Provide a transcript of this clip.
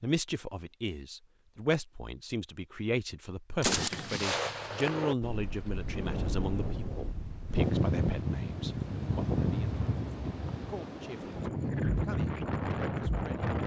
The mischief of it is that West Point seems to be created for the purpose of spreading general knowledge of military matters among the people. Pigs by their pet names. Called cheerfully. Come in. Breakfast ready.